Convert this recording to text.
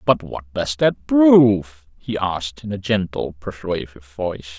"But what does that prove?" he asked in a gentle, persuasive voice.